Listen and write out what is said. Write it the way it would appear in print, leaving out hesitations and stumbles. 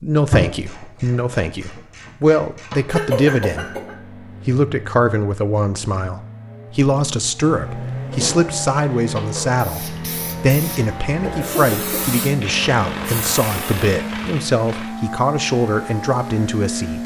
No thank you. No thank you. Well, they cut the dividend. He looked at Carvin with a wan smile. He lost a stirrup. He slipped sideways on the saddle. Then, in a panicky fright, he began to shout and saw at the bit. Himself, he caught a shoulder and dropped into a seat.